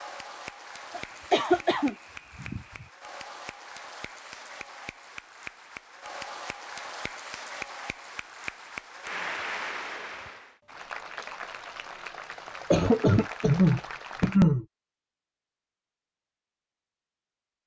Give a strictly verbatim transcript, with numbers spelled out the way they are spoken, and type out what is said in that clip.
(no speech)